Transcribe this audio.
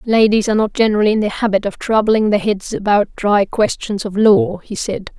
"Ladies are not generally in the habit of troubling their heads about dry questions of law," he said.